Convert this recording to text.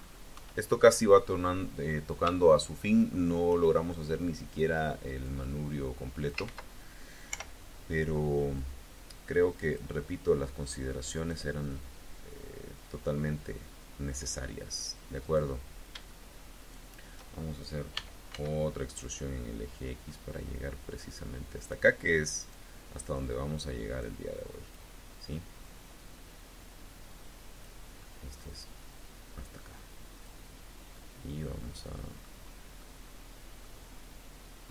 Esto casi va tocando a su fin. No logramos hacer ni siquiera el manubrio completo, pero creo que, repito, las consideraciones eran totalmente necesarias. De acuerdo. Vamos a hacer otra extrusión en el eje X para llegar precisamente hasta acá, que es hasta donde vamos a llegar el día de hoy, ¿sí? Esto es hasta acá. Y vamos